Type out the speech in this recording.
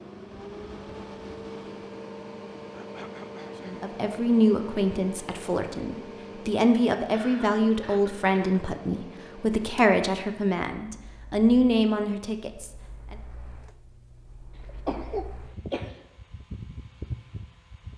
Of every new acquaintance at Fullerton, the envy of every valued old friend in Putney, with a carriage at her command, a new name on her tickets,